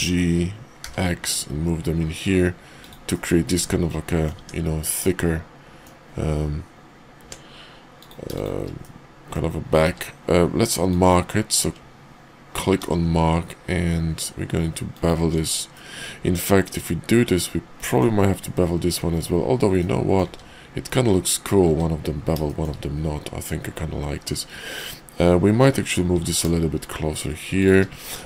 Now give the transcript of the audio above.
G, X, and move them in here to create this kind of like a, you know, thicker kind of a back. Let's unmark it. So click on mark, and we're going to bevel this. In fact, if we do this, we probably might have to bevel this one as well, although you know what, it kind of looks cool, one of them beveled, one of them not. I think I kind of like this. We might actually move this a little bit closer here.